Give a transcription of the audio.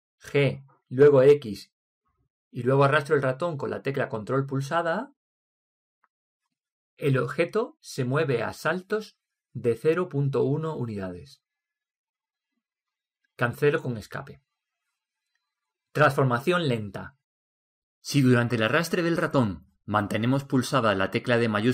G, luego X y luego arrastro el ratón con la tecla control pulsada, el objeto se mueve a saltos de 0.1 unidades. Cancelo con escape. Transformación lenta. Si durante el arrastre del ratón mantenemos pulsada la tecla de mayúscula